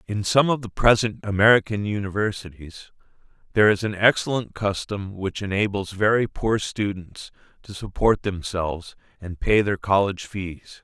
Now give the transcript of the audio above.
In some of the present American universities, there is an excellent custom which enables very poor students to support themselves and pay their college fees.